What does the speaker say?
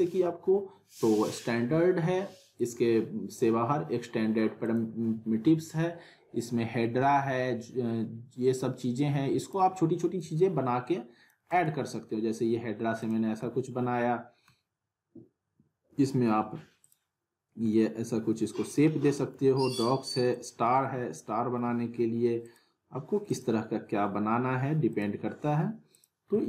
देखिए आपको, तो स्टैंडर्ड है, इसके से बाहर एक्सटेंडेड प्राइमिटिव्स है, इसमें हेड्रा है, ये सब चीजें हैं। इसको आप छोटी छोटी चीजें बना के ऐड कर सकते हो। जैसे ये हेड्रा से मैंने ऐसा कुछ बनाया, इसमें आप ये ऐसा कुछ इसको शेप दे सकते हो। डॉग्स है, स्टार बनाने के लिए आपको किस तरह का क्या बनाना है डिपेंड करता है। तो